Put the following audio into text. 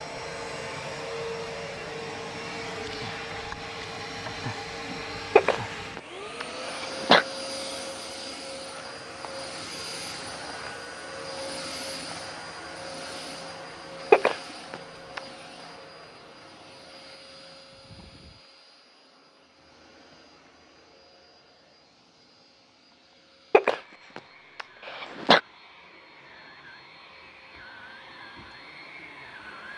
(no speech)